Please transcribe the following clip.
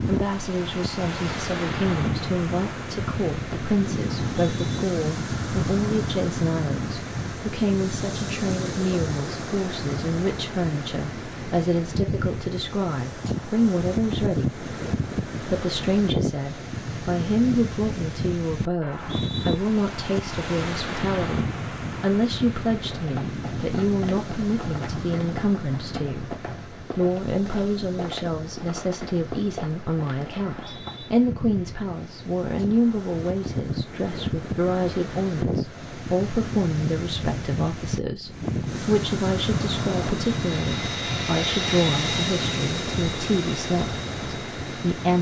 Ambassadors were sent into several kingdoms to invite to court the princes both of Gaul and all the adjacent islands, who came with such a train of mules, horses, and rich furniture as it is difficult to describe. "Bring whatever is ready." But the stranger said, "By him who brought me to your abode, I will not taste of your hospitality, unless you pledge to me that you will not permit me to be an encumbrance to you, nor impose on yourselves necessity of eating on my account." In the queen's palace were innumerable waiters dressed with variety of ornaments, all performing their respective offices, which if I should describe particularly, I should draw out the history to a tedious length. The